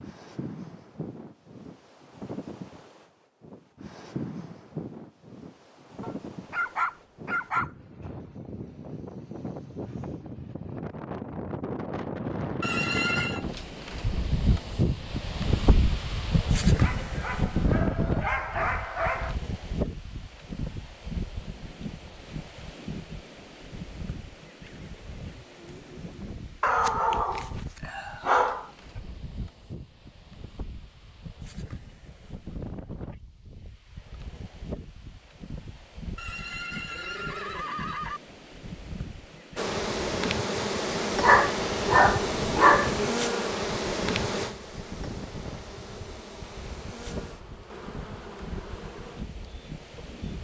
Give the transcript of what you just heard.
(no speech)